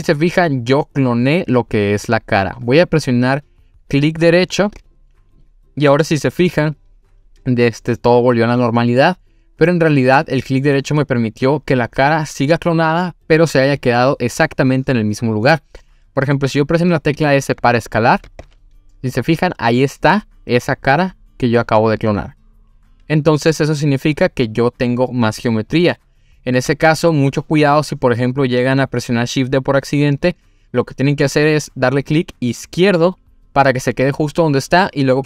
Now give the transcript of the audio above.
Si se fijan, yo cloné lo que es la cara. Voy a presionar clic derecho. Y ahora si se fijan, todo volvió a la normalidad. Pero en realidad el clic derecho me permitió que la cara siga clonada, pero se haya quedado exactamente en el mismo lugar. Por ejemplo, si yo presiono la tecla S para escalar, si se fijan, ahí está esa cara que yo acabo de clonar. Entonces eso significa que yo tengo más geometría. En ese caso, mucho cuidado si por ejemplo llegan a presionar Shift D por accidente. Lo que tienen que hacer es darle clic izquierdo para que se quede justo donde está y luego